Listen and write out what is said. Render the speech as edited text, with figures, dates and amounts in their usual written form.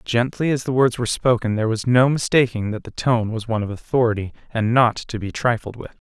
Gently as the words were spoken, there was no mistaking that the tone was one of authority and not to be trifled with.